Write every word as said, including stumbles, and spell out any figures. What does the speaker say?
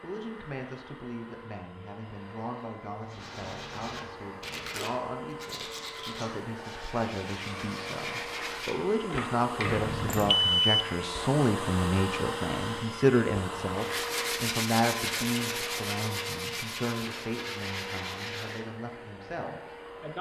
Religion commands us to believe that men, having been drawn by God himself out of the sphere, are unequal, because it is his pleasure they should be so. But religion does not forbid us to draw conjectures solely from the nature of man, considered in itself, and from that of the beings that surround him, concerning the fate of mankind, and how they have left themselves.